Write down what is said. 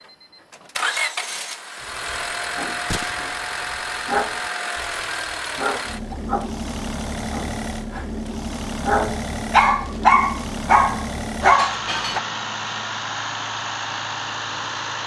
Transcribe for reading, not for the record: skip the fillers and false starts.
(no speech)